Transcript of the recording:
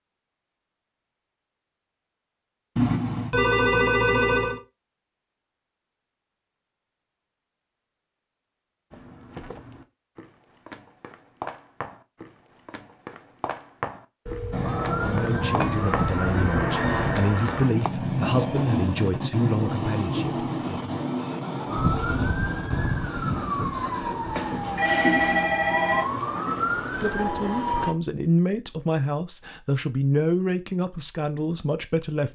No children of the domain emerged, and in his belief, the husband had enjoyed too long a companionship. Cleverington becomes an inmate of my house. There shall be no raking up of scandals much better left